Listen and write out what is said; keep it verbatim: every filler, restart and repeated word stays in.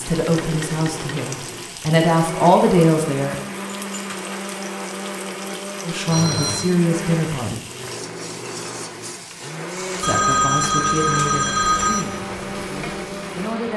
had opened his house to him, and had asked all the Dales there to shrine of a serious dinner party. Sacrifice which he had made in a tree in order that